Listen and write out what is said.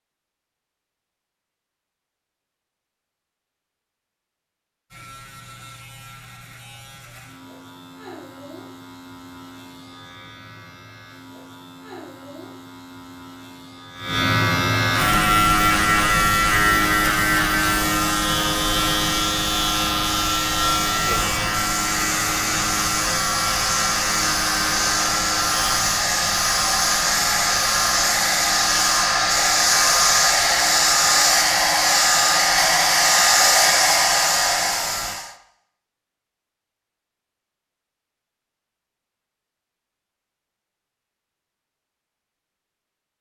(no speech)